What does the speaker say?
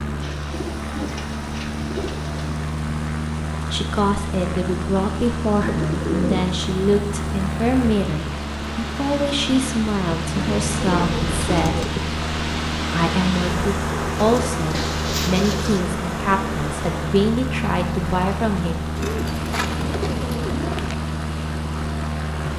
She caused it to be brought before her. Then she looked in her mirror. Always she smiled to herself and said, I am more pretty. Also, many kings and captains had vainly tried to buy from him